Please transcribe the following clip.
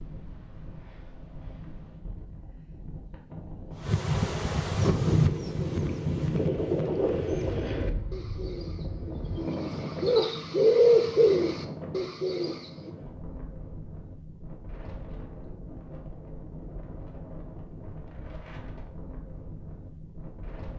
(no speech)